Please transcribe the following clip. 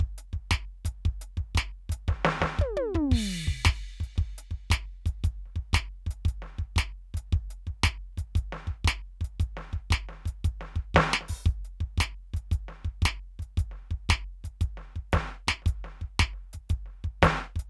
(no speech)